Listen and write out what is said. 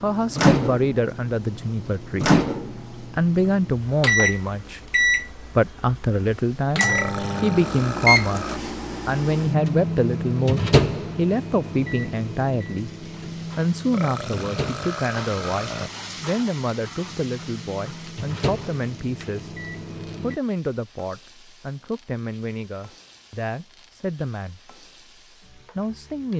Her husband buried her under the juniper tree and began to mourn very much. But after a little time, he became calmer, and when he had wept a little more, he left off weeping entirely, and soon afterward he took another wife. Then the mother took the little boy and chopped him in pieces, put him into the pot, and cooked him in vinegar. "There," said the man, "now sing me